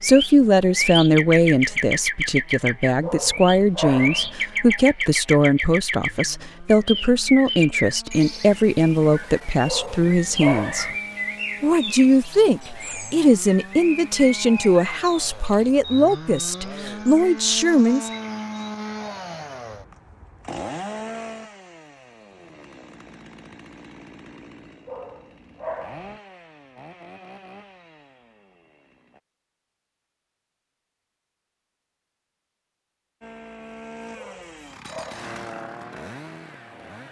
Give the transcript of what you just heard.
So few letters found their way into this particular bag that Squire James, who kept the store and post office, felt a personal interest in every envelope that passed through his hands. What do you think? It is an invitation to a house party at Locust, Lloyd Sherman's.